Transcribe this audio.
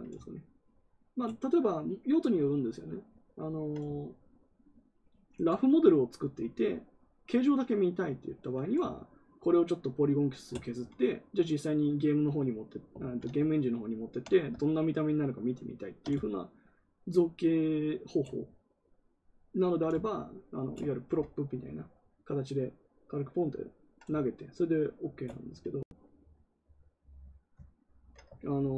感じですかね。まあ、例えば用途によるんですよね。ラフモデルを作っていて、形状だけ見たいって言った場合には、これをちょっとポリゴン数削って、じゃあ実際にゲームの方に持って、ゲームエンジンの方に持ってって、どんな見た目になるか見てみたいっていう風な造形方法なのであれば、いわゆるプロップみたいな形で軽くポンって投げて、それで OK なんですけど、